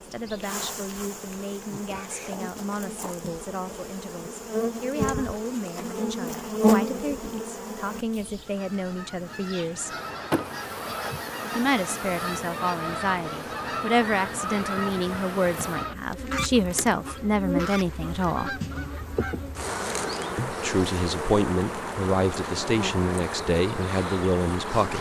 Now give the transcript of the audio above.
Instead of a bashful youth and maiden gasping out monosyllables at awful intervals, here we have an old man and a child, quite at their ease, talking as if they had known each other for years. He might have spared himself all anxiety, whatever accidental meaning her words might have. She herself never meant anything at all. True to his appointment, arrived at the station the next day and had the will in his pocket.